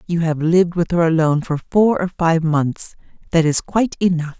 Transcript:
You have lived with her alone for 4 or 5 months. That is quite enough.